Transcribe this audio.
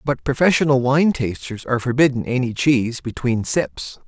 but professional wine tasters are forbidden any cheese between sips.